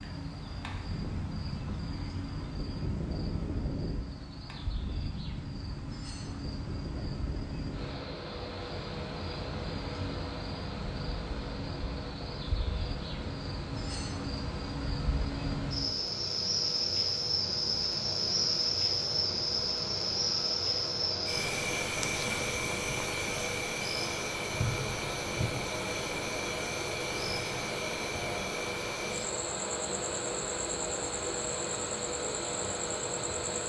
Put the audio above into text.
(no speech)